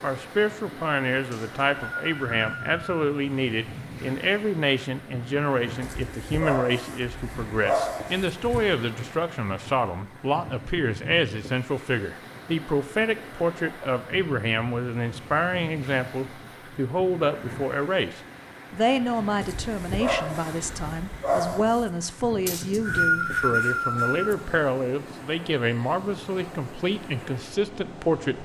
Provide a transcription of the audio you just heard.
Our spiritual pioneers of the type of Abraham absolutely needed in every nation and generation if the human race is to progress. In the story of the destruction of Sodom, Lot appears as a central figure. The prophetic portrait of Abraham was an inspiring example to hold up before a race. They know my determination by this time as well and as fully as you do. Further, from the later parallels, they give a marvelously complete and consistent portrait